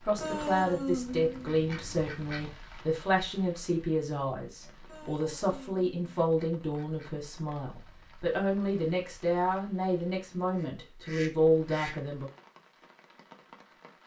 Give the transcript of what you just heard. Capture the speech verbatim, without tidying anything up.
Across the cloud of this death gleamed certainly the flashing of Sepia's eyes, or the softly enfolding dawn of her smile, but only the next hour, nay, the next moment, to leave all darker than before.